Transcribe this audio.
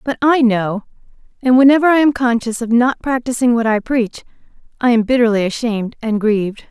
But I know, and whenever I am conscious of not practicing what I preach, I am bitterly ashamed and grieved.